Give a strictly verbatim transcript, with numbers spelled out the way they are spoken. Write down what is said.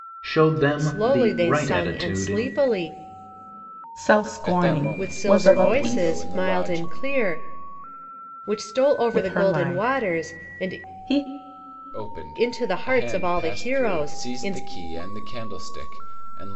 Showed them slowly the they right sung attitude. And sleepily, self-scorning, with silver voices mild and clear, which stole over the golden light. Waters and he opened into the hearts of all the heroes. Seized in the key and the candlestick,